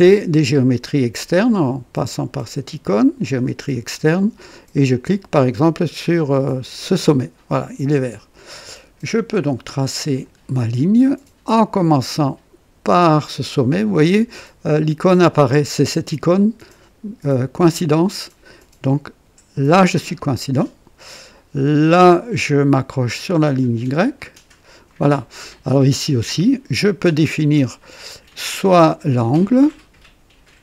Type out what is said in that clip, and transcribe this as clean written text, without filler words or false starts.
et des géométries externes en passant par cette icône, géométrie externe, et je clique par exemple sur ce sommet. Voilà, il est vert. Je peux donc tracer ma ligne en commençant par ce sommet. Vous voyez, l'icône apparaît, c'est cette icône coïncidence. Donc là, je suis coïncident. Là, je m'accroche sur la ligne Y. Voilà. Alors ici aussi, je peux définir soit l'angle,